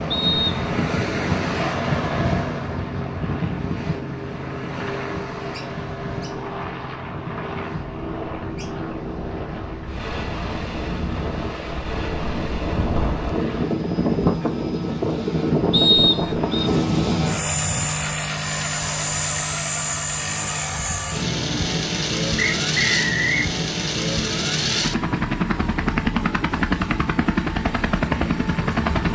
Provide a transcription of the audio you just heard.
(no speech)